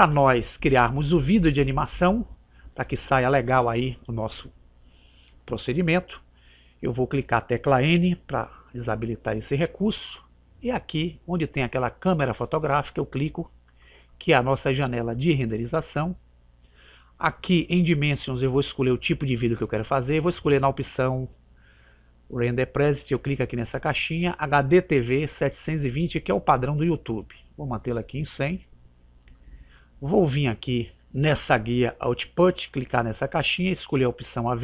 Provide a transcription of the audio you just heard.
para nós criarmos o vídeo de animação, para que saia legal aí o nosso procedimento. Eu vou clicar a tecla N para desabilitar esse recurso. E aqui, onde tem aquela câmera fotográfica, eu clico, que é a nossa janela de renderização. Aqui em Dimensions eu vou escolher o tipo de vídeo que eu quero fazer. Eu vou escolher na opção Render Preset, eu clico aqui nessa caixinha, HDTV 720, que é o padrão do YouTube. Vou mantê-la aqui em 100. Vou vir aqui nessa guia Output, clicar nessa caixinha, escolher a opção AV.